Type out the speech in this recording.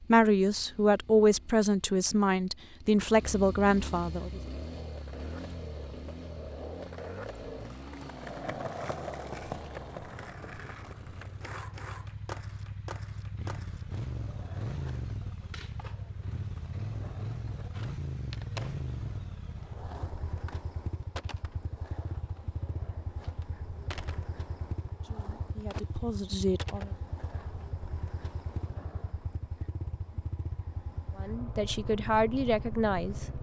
Marius, who had always present to his mind the inflexible grandfather of his he had deposited it on one that she could hardly recognize.